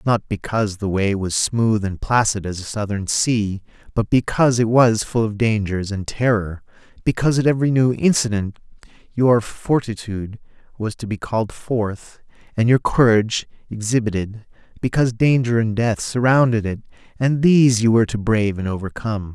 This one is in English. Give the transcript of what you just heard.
not because the way was smooth and placid as a southern sea, but because it was full of dangers and terror, because at every new incident your fortitude was to be called forth, and your courage exhibited, because danger and death surrounded it, and these you were to brave and overcome.